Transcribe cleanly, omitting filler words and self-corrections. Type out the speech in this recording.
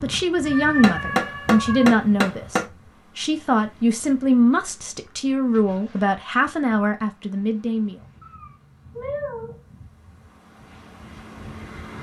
But she was a young mother, and she did not know this. She thought you simply must stick to your rule about half an hour after the midday meal.